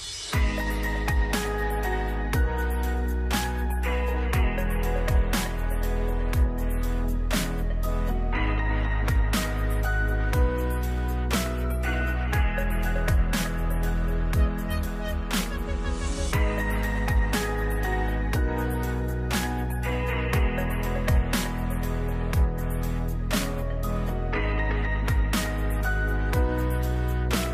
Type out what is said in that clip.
(no speech)